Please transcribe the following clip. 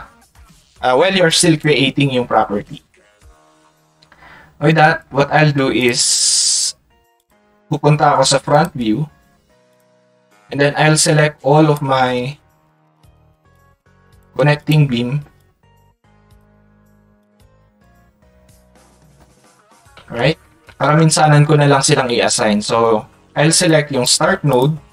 while you're still creating yung property. With that, what I'll do is pupunta ako sa front view, and then I'll select all of my connecting beam. Right? Para minsanan ko na lang silang i-assign. So, I'll select yung start node,